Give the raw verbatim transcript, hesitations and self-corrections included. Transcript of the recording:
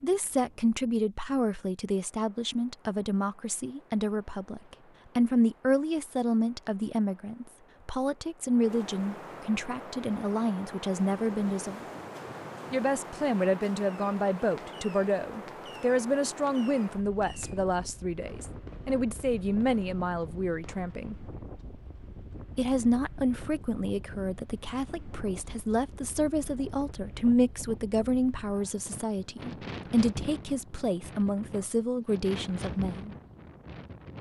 This sect contributed powerfully to the establishment of a democracy and a republic, and from the earliest settlement of the emigrants, politics and religion contracted an alliance which has never been dissolved. Your best plan would have been to have gone by boat to Bordeaux. There has been a strong wind from the west for the last three days, and it would save you many a mile of weary tramping. It has not unfrequently occurred that the Catholic priest has left the service of the altar to mix with the governing powers of society, and to take his place amongst the civil gradations of men.